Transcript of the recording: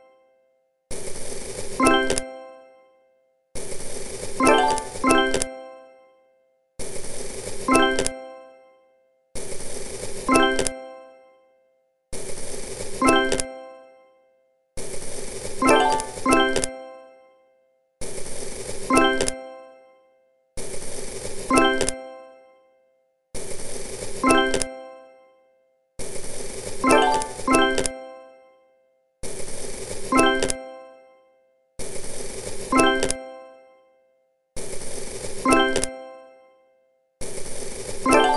(no speech)